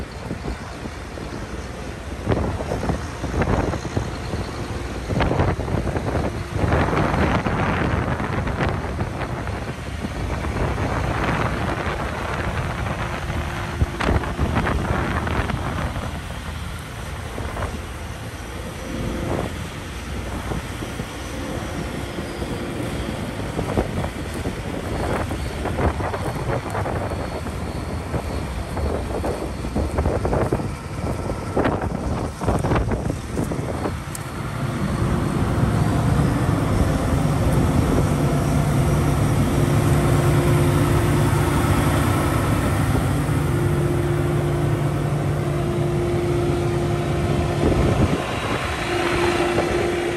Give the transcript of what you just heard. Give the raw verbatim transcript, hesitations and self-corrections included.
(no speech)